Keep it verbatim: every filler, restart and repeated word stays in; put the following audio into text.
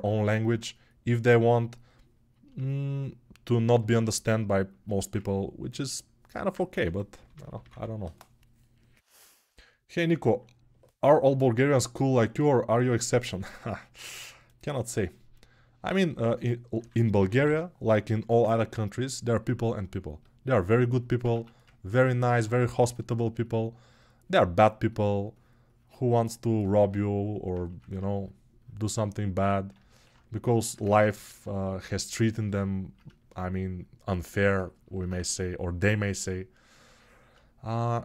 own language if they want mm, to not be understood by most people, which is kind of okay, but uh, I don't know. Hey Nico, are all Bulgarians cool like you, or are you exception? Cannot say. I mean, uh, in, in Bulgaria, like in all other countries, there are people and people. There are very good people, very nice, very hospitable people. There are bad people who wants to rob you or, you know, do something bad because life uh, has treated them, I mean, unfair, we may say, or they may say. Uh,